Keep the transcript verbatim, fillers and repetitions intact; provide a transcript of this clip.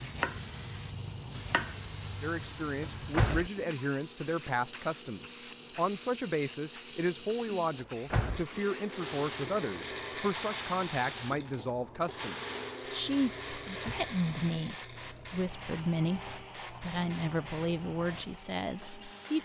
their experience with rigid adherence to their past customs. On such a basis, it is wholly logical to fear intercourse with others, for such contact might dissolve custom. She threatened me, whispered Minnie, but I never believe a word she says. He